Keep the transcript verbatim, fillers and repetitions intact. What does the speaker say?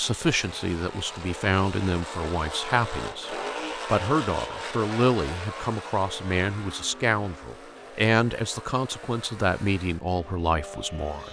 sufficiency that was to be found in them for a wife's happiness. But her daughter, her Lily, had come across a man who was a scoundrel, and as the consequence of that meeting, all her life was marred.